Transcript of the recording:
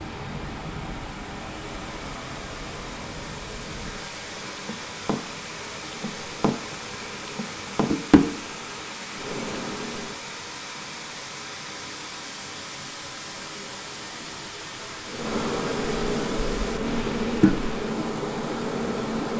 (no speech)